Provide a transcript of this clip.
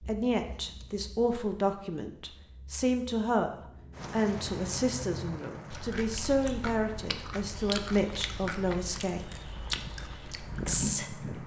And yet this awful document seemed to her and to her sisters-in-law to be so imperative as to admit of no escape.